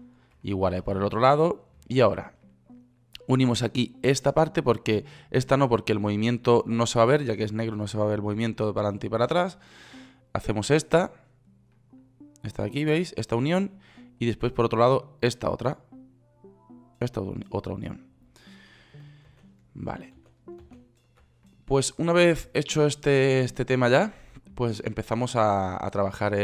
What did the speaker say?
igual hay por el otro lado. Y ahora unimos aquí esta parte, porque esta no, porque el movimiento no se va a ver, ya que es negro no se va a ver el movimiento para adelante y para atrás. Hacemos esta de aquí, ¿veis? Esta unión, y después por otro lado esta otra unión. Vale. Pues una vez hecho este tema ya, pues empezamos a trabajar